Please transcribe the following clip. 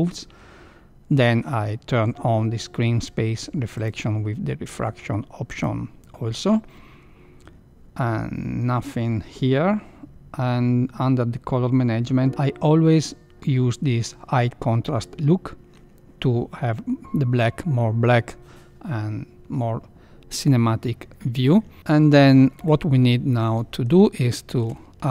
moves. Then I turn on the screen space reflection with the refraction option also. And nothing here. And under the color management, I always use this high contrast look to have the black more black and more cinematic view. And then what we need now to do is to